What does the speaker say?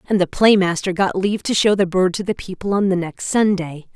and the Playmaster got leave to show the bird to the people on the next Sunday.